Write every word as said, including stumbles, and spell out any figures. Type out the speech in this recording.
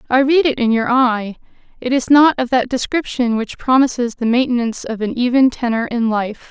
I read it in your eye. It is not of that description which promises the maintenance of an even tenor in life.